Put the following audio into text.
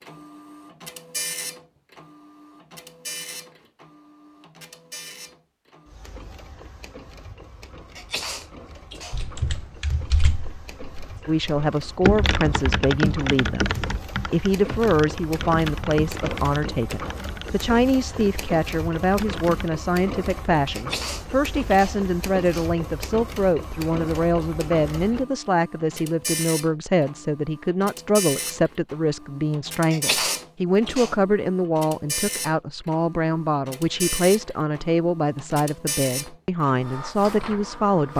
We shall have a score of princes begging to lead them. If he defers, he will find the place of honor taken. The Chinese thief-catcher went about his work in a scientific fashion. First he fastened and threaded a length of silk rope through one of the rails of the bed, and into the slack of this he lifted Milburgh's head, so that he could not struggle except at the risk of being strangled. He went to a cupboard in the wall and took out a small brown bottle, which he placed on a table by the side of the bed behind, and saw that he was followed by